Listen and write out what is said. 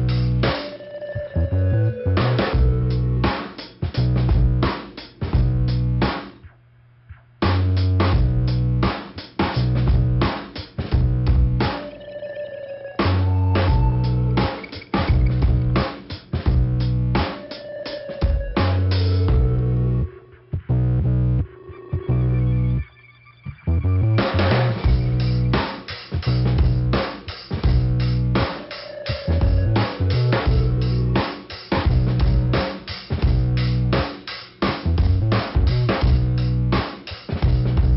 (no speech)